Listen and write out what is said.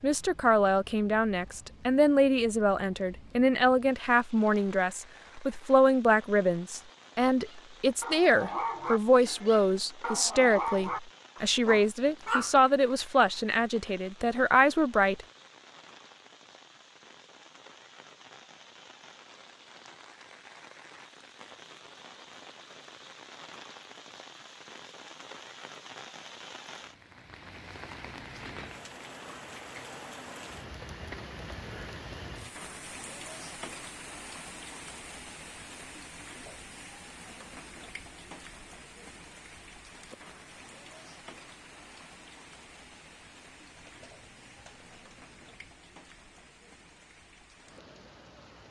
Mr. Carlyle came down next, and then Lady Isabel entered, in an elegant half-mourning dress, with flowing black ribbons. And it's there! Her voice rose, hysterically. As she raised it, he saw that it was flushed and agitated, that her eyes were bright.